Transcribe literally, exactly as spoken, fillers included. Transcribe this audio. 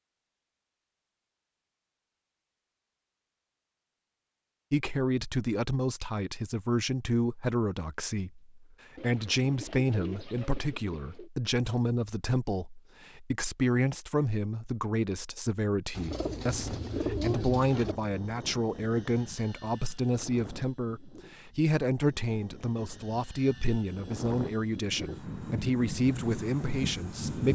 He carried to the utmost height his aversion to heterodoxy, and James Bainham, in particular, a gentleman of the Temple, experienced from him the greatest severity. Yes, and blinded by a natural arrogance and obstinacy of temper, he had entertained the most lofty opinion of his own erudition, and he received with impatience